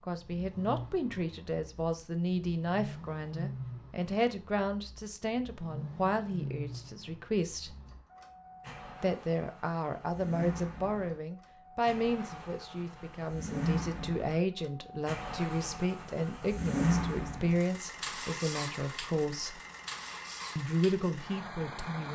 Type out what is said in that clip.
Crosbie had not been treated as was the needy knife grinder, and had ground to stand upon while he urged his request. That there are other modes of borrowing, by means of which youth becomes indebted to age, and love to respect, and ignorance to experience, is a matter of course. The Druidical heap where Tommy